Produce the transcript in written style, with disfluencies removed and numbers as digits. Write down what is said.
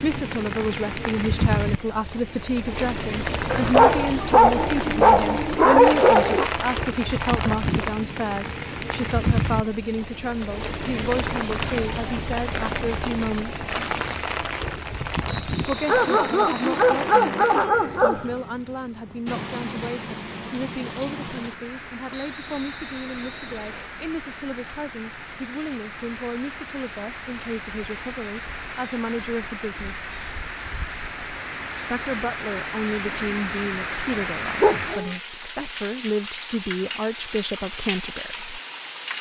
Mr. Tulliver was resting in his chair a little after the fatigue of dressing, and Maggie and Tom were seated near him, when Will entered, asked if he should help master downstairs. She felt her father beginning to tremble; his voice trembled too, as he said, after a few moments, "Forget that I have not slept yet." Both mill and land had been knocked down to wake him. He had been over the premises, and had laid before Mr Deane and Mr Gray, in Mrs Tulliver's presence, his willingness to employ Mr Tulliver, in case of his recovery, as the manager of the business. Dr Butler only became Dean of Peterborough, but his successor lived to be Archbishop of Canterbury.